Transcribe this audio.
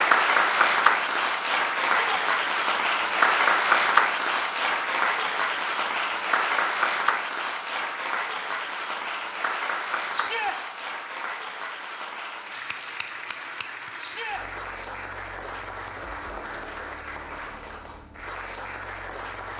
(no speech)